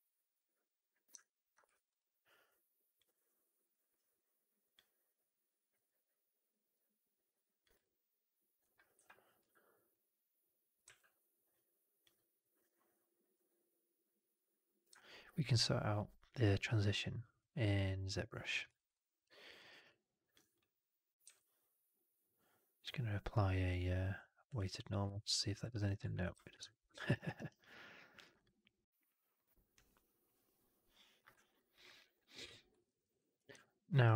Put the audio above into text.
We can sort out the transition in ZBrush. Just going to apply a weighted normal to see if that does anything. No, it doesn't. Now